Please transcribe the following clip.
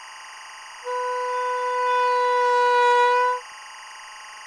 (no speech)